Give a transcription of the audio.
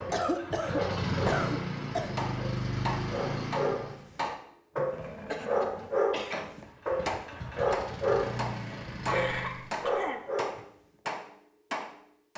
(no speech)